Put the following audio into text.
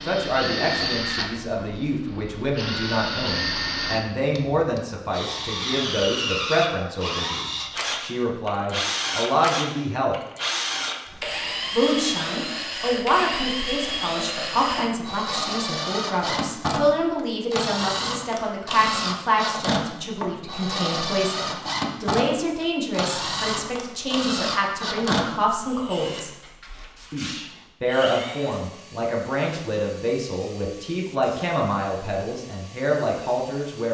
Such are the excellencies of the youth which women do not own, and they more than suffice to give those the preference over thee. She replied, Allah give thee health. Moonshine, a waterproof face polish for all kinds of rough shoes and old rubbers. Children believe it is unlucky to step on the cracks and flagstones which are believed to contain poison. Delays are dangerous, unexpected changes are apt to bring on coughs and colds. Each bear a form like a branchlet of basil with teeth like chamomile petals and hair like halters where